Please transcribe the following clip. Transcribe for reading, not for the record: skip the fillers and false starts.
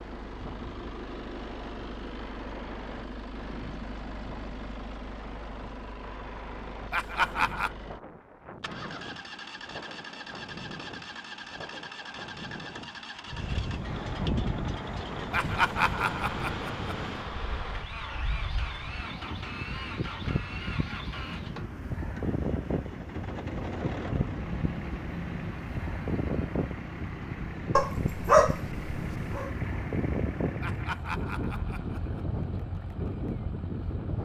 (no speech)